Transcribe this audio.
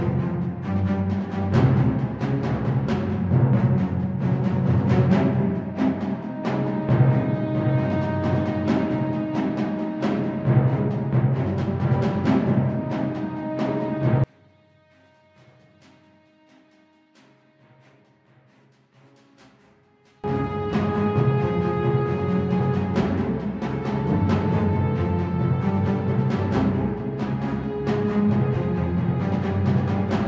(no speech)